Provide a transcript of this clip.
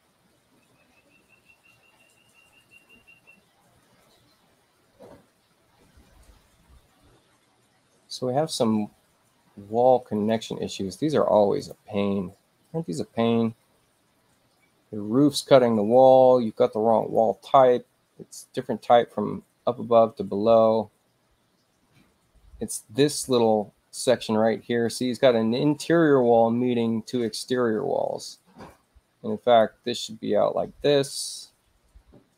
So we have some wall connection issues. These are always a pain. Aren't these a pain? The roof's cutting the wall. You've got the wrong wall type. It's different type from up above to below. It's this little section right here. See, he's got an interior wall meeting two exterior walls. And in fact, this should be out like this.